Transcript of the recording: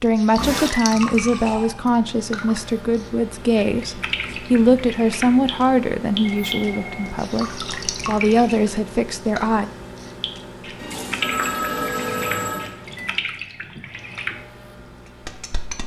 During much of the time Isabel was conscious of Mr. Goodwood's gaze. He looked at her somewhat harder than he usually looked in public, while the others had fixed their eye.